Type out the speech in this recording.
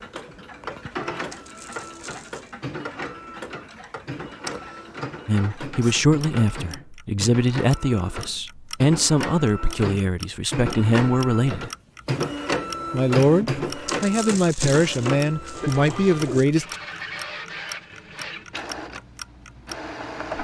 And he was shortly after exhibited at the office, and some other peculiarities respecting him were related. My lord, I have in my parish a man who might be of the greatest